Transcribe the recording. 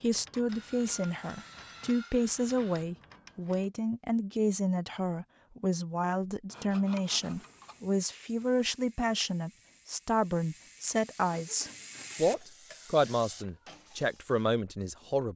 He stood facing her, 2 paces away, waiting and gazing at her with wild determination, with feverishly passionate, stubborn, set eyes. "What?" cried Marston, checked for a moment in his horrible